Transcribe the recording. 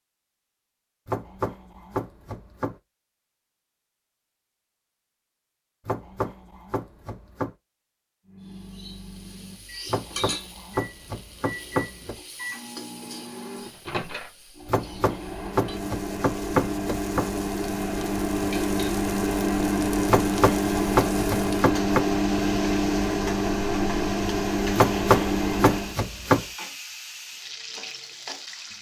(no speech)